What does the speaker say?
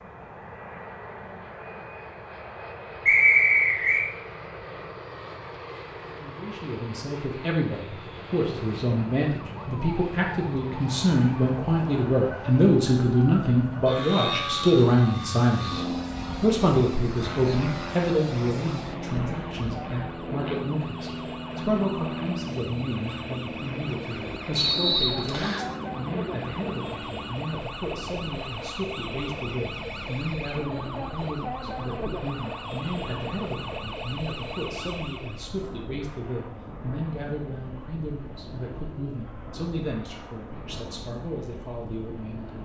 Ingratiate himself with everybody, of course to his own advantage. The people actively concerned went quietly to work, and those who could do nothing but watch stood around in silence. Corresponding papers opened evidently elite transactions at Market Milca's. Spargo caught glimpses of names publicly negatively as scroll papers announced it. The man at the head of the company, the man at the foot, suddenly and swiftly raised the lid, and then gathered in envelopes that were empty. The man at the head of the company, the man at the foot, suddenly and swiftly raised the lid, and then gathered round envelopes with a quick movement. "It's only then, Mr. Quartermaster," said Spargo as they followed the old man into